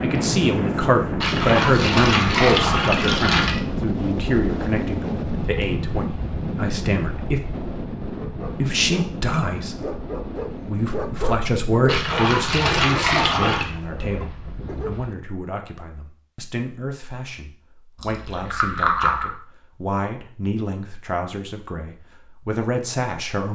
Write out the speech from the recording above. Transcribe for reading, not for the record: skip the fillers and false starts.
I could see only Carter, but I heard the murmuring voice of Dr. Frank through the interior connecting door to A20. I stammered, If she dies, will you flash us word? There were still 3 seats waiting on our table. I wondered who would occupy them. Just in Earth fashion, white blouse and dark jacket, wide, knee-length trousers of gray, with a red sash her